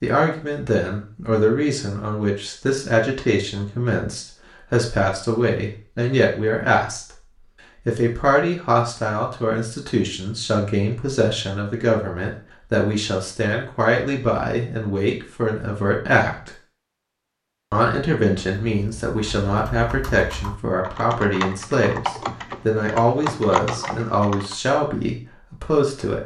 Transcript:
The argument then, or the reason on which this agitation commenced, has passed away, and yet we are asked, if a party hostile to our institutions shall gain possession of the government, that we shall stand quietly by and wait for an overt act. Non-intervention means that we shall not have protection for our property and slaves. Then I always was, and always shall be, opposed to it.